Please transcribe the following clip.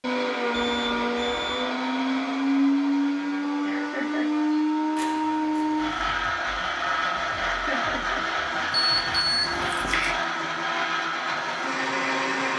(no speech)